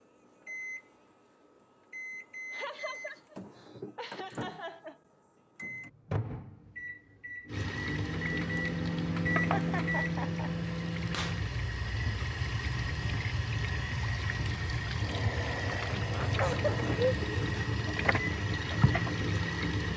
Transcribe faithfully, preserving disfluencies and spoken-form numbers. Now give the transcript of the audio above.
(no speech)